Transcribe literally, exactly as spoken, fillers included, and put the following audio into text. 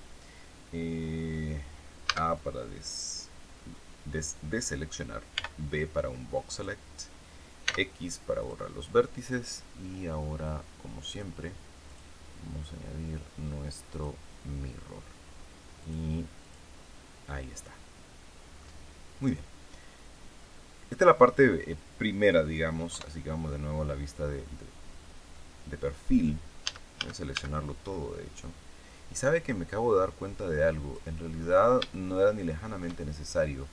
Eh, A para des, des, deseleccionar, B para un box select, X para borrar los vértices, y ahora, como siempre, vamos a añadir nuestro mirror. Y ahí está. Muy bien. Esta es la parte eh, primera, digamos, así que vamos de nuevo a la vista de, de, de perfil. Voy a seleccionarlo todo, de hecho. Y sabe que me acabo de dar cuenta de algo. En realidad no era ni lejanamente necesario